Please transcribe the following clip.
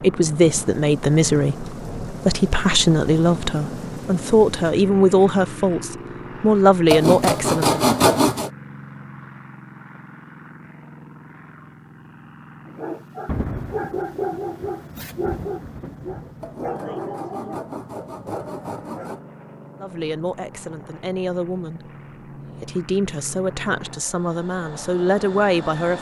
It was this that made the misery, that he passionately loved her, and thought her, even with all her faults, more lovely and more excellent. Lovely and more excellent than any other woman. Yet he deemed her so attached to some other man, so led away by her